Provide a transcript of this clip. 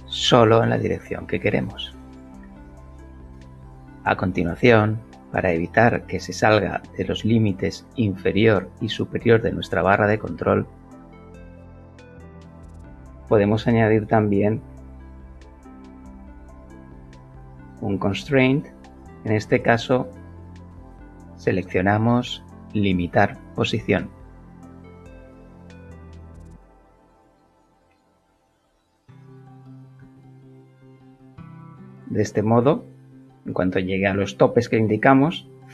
solo en la dirección que queremos. A continuación, para evitar que se salga de los límites inferior y superior de nuestra barra de control, podemos añadir también un constraint. En este caso, seleccionamos limitar posición. De este modo, en cuanto llegue a los topes que indicamos,